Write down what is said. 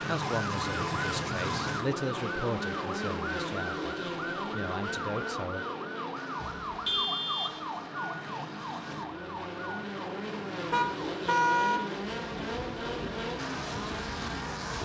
As one result of this case, little is reported concerning this jellyfish. No antidotes are